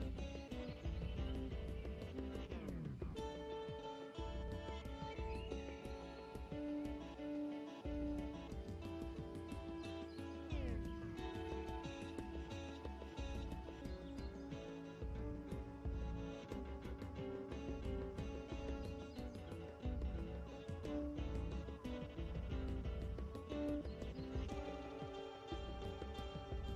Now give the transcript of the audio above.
(no speech)